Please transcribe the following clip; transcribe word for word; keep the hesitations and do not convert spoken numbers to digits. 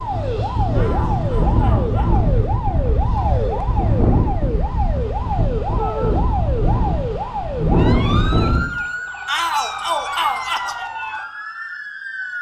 (no speech)